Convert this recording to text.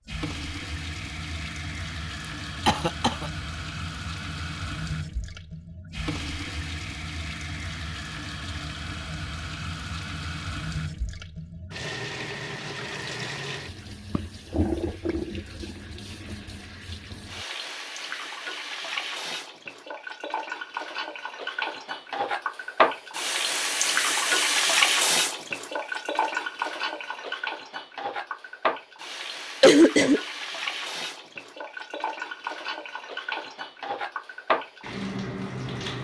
(no speech)